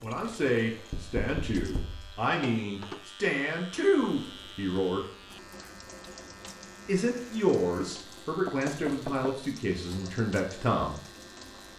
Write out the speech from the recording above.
When I say stand to, I mean stand to, he roared. Is it yours? Herbert glanced over the pile of suitcases and turned back to Tom.